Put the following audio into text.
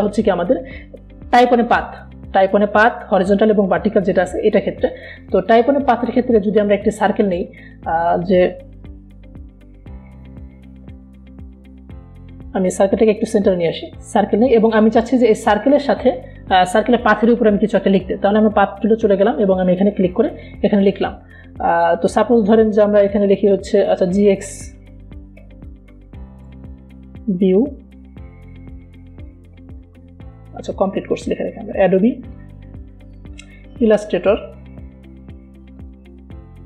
হচ্ছে কি আমাদের type on a path horizontal এবং ভার্টিক্যাল যেটা আছে এটা ক্ষেত্রে। তো টাইপ অন এ পাথের ক্ষেত্রে যদি আমরা একটি সার্কেল নেই, যে আমি সার্কেলটাকে একটু সেন্টারে নিয়ে আসি, সার্কেল নেই এবং আমি চাচ্ছি যে এই সার্কেলের সাথে সার্কেলের পাথের উপরে আমি কিছু একটা লিখতে, তাহলে আমি পাথ টুলে চলে গেলাম এবং আমি এখানে ক্লিক করে এখানে লিখলাম। তো সাপোজ ধরেন যে আমরা এখানে লিখি হচ্ছে আচ্ছা GX ভিউ, আচ্ছা কমপ্লিট কোর্স লিখে রেখে আমরা অ্যাডোবি ইলাস্ট্রেটর